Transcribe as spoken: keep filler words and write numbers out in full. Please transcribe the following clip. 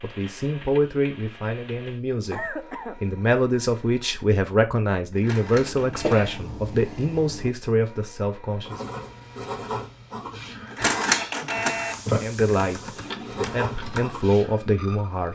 What we see in poetry, we find again in music, in the melodies of which we have recognized the universal expression of the inmost history of the self-conscious and the light, the ebb and flow of the human heart.